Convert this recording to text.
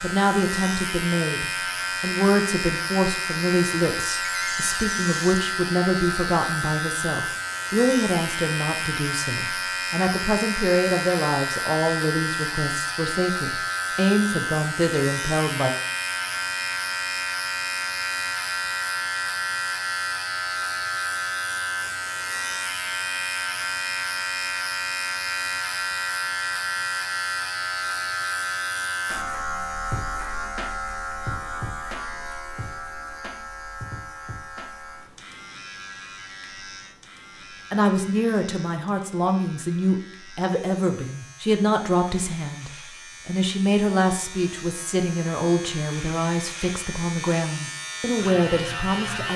But now the attempt had been made, and words had been forced from Lily's lips, the speaking of which would never be forgotten by herself. Lily had asked her not to do so, and at the present period of their lives all Lily's requests were sacred. Ames had gone thither impelled by and I was nearer to my heart's longings than you have ever been. She had not dropped his hand, and as she made her last speech was sitting in her old chair with her eyes fixed upon the ground, unaware that his promise to